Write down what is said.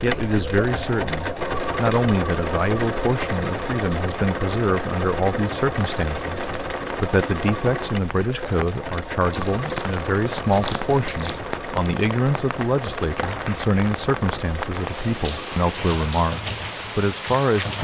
Yet it is very certain, not only that a valuable portion of freedom has been preserved under all these circumstances, but that the defects in the British code are chargeable in a very small proportion on the ignorance of the legislature concerning the circumstances of the people, and elsewhere remarked. But as far as